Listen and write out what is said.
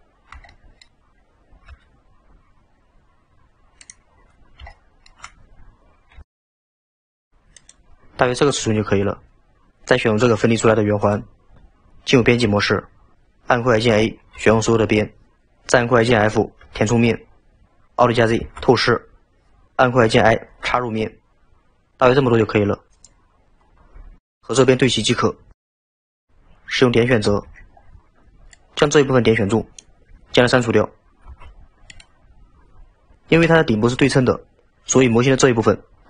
大约这个尺寸就可以了。再选用这个分离出来的圆环，进入编辑模式，按快键 A 选用所有的边，再按快键 F 填充面，Alt 加 Z 透视，按快键 I 插入面，大约这么多就可以了。和这边对齐即可。使用点选择，将这一部分点选住，将它删除掉。因为它的顶部是对称的，所以模型的这一部分